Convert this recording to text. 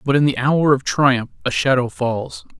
But in the hour of triumph, a shadow falls.